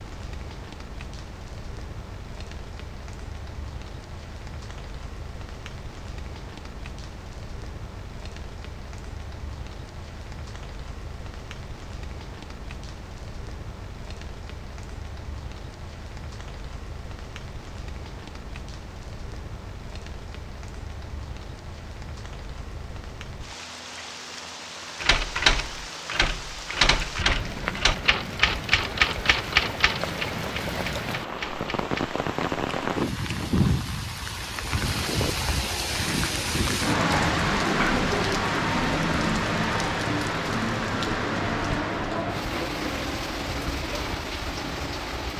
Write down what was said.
(no speech)